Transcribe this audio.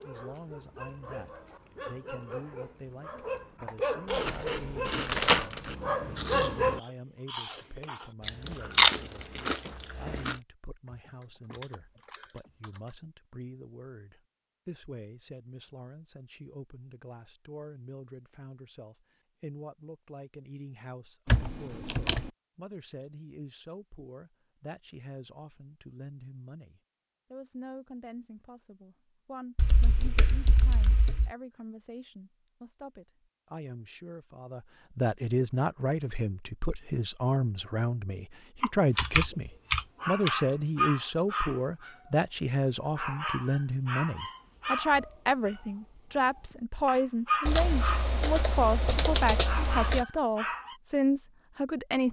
as long as I'm back. They can do what they like, but as soon as I am able to pay for my new service, I need to put my house in order. But you mustn't breathe a word." "This way," said Miss Lawrence, and she opened a glass door, and Mildred found herself in what looked like an eating house of the poor sort. "Mother said he is so poor that she has often to lend him money." There was no condensing possible. One must either each time, every conversation, or stop it. "I am sure, Father, that it is not right of him to put his arms round me. He tried to kiss me. Mother said he is so poor that she has often to lend him money." "I tried everything, traps and poison, in vain, and was forced to go back to Hussy after all, since how could anything